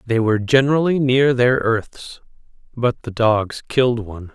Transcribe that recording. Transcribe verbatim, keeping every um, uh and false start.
They were generally near their earths, but the dogs killed one.